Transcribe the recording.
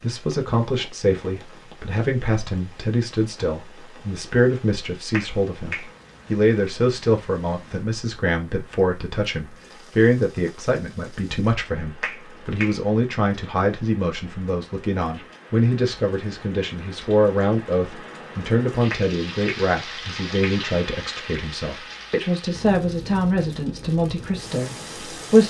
This was accomplished safely, but having passed him, Teddy stood still, and the spirit of mischief seized hold of him. He lay there so still for a moment that Mrs. Graham bent forward to touch him, fearing that the excitement might be too much for him. But he was only trying to hide his emotion from those looking on. When he discovered his condition, he swore a round oath, and turned upon Teddy in great wrath as he vainly tried to extricate himself. Which was to serve as a town residence to Monte Cristo, was